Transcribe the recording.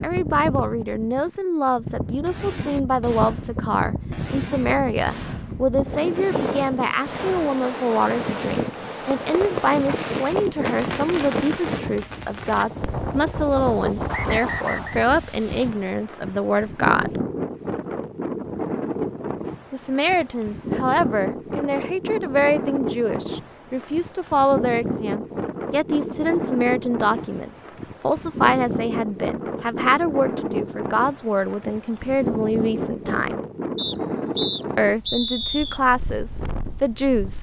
Every Bible reader knows and loves that beautiful scene by the well of Sychar, in Samaria, where the Saviour began by asking a woman for water to drink, and ended by explaining to her some of the deepest truths of God's. Must the little ones, therefore, grow up in ignorance of the Word of God? The Samaritans, however, in their hatred of everything Jewish, refused to follow their example. Yet these hidden Samaritan documents, falsified as they had been, have had a work to do for God's Word within comparatively recent time. Earth into two classes: the Jews,